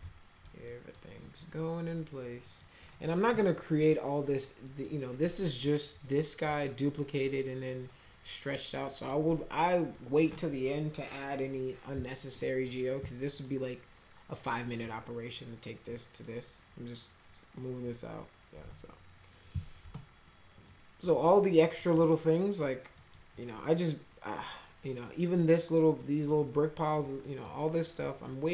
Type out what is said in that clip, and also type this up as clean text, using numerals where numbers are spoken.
Everything's going in place. And I'm not going to create all this, you know, this is just this guy duplicated and then stretched out. So I wait till the end to add any unnecessary geo, because this would be like a 5-minute operation to take this to this. I'm just moving this out. Yeah, so all the extra little things, like, you know, I just, you know, even these little brick piles, you know, all this stuff, I'm waiting.